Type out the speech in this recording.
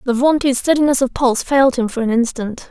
The vaunted steadiness of pulse failed him for an instant.